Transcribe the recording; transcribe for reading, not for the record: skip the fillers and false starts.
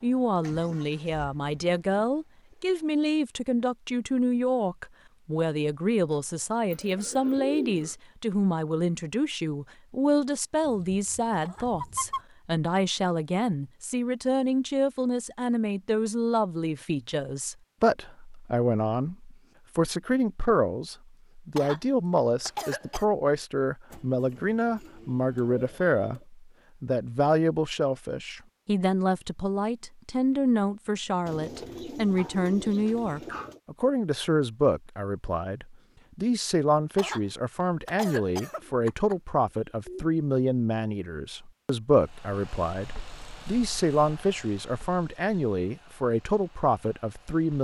You are lonely here, my dear girl. Give me leave to conduct you to New York, where the agreeable society of some ladies, to whom I will introduce you, will dispel these sad thoughts, and I shall again see returning cheerfulness animate those lovely features." "But," I went on, "for secreting pearls, the ideal mollusk is the pearl oyster Meleagrina margaritifera, that valuable shellfish." He then left a polite, tender note for Charlotte and returned to New York. "According to Sir's book," I replied, "these Ceylon fisheries are farmed annually for a total profit of 3 million man-eaters." "Sir's book," I replied, "these Ceylon fisheries are farmed annually for a total profit of 3 million